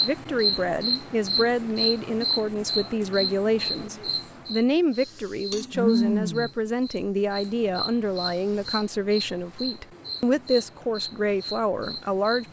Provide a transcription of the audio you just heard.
Victory bread is bread made in accordance with these regulations. The name Victory was chosen as representing the idea underlying the conservation of wheat. With this coarse gray flour, a large